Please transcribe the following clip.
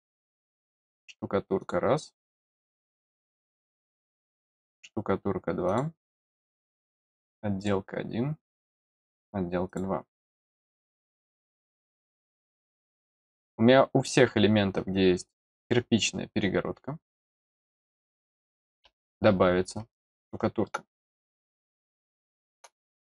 Штукатурка 1. Штукатурка 2. Отделка 1. Отделка 2. У меня у всех элементов, где есть кирпичная перегородка, добавится штукатурка.